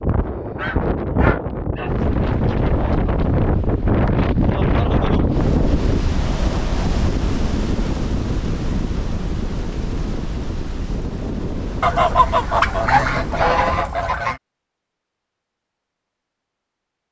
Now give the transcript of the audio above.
Keluar apa tuh?